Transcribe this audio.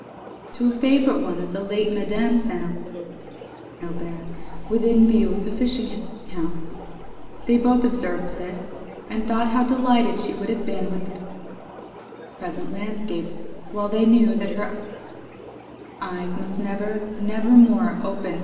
to a favorite one of the late Madame Saint-Albert, within view of the fishing house. They both observed this, and thought how delighted she would have been with the present landscape, while they knew that her eyes must never more open